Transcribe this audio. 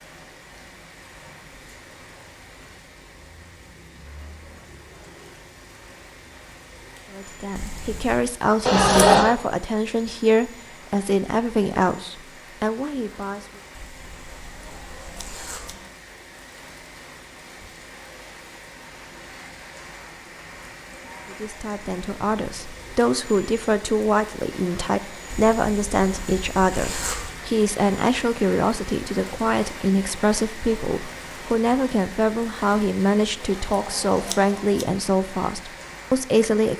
Then he carries out his desire for attention here as in everything else, and when he buys this type than to others, those who differ too widely in type never understand each other. He is an actual curiosity to the quiet, inexpressive people who never can fathom how he managed to talk so frankly and so fast, most easily